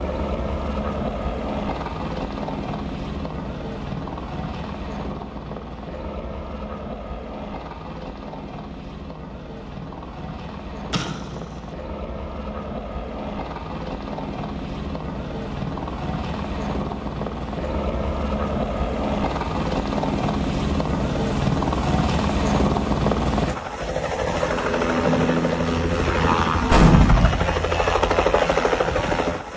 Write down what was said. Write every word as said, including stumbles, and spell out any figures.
(no speech)